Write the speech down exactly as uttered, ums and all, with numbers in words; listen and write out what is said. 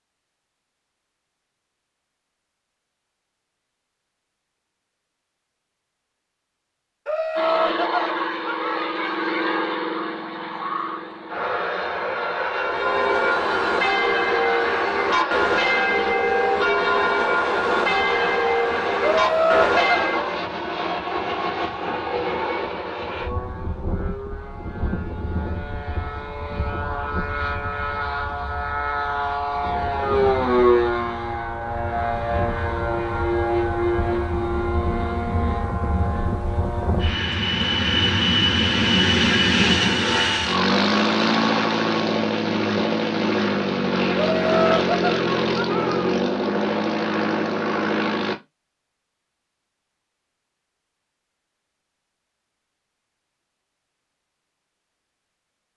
(no speech)